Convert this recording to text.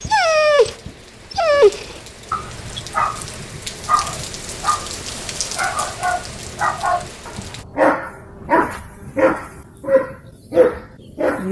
(no speech)